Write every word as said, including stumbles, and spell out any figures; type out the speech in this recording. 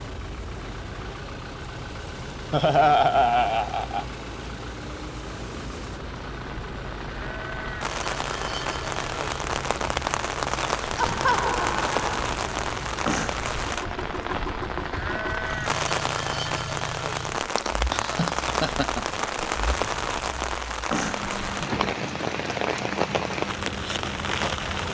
(no speech)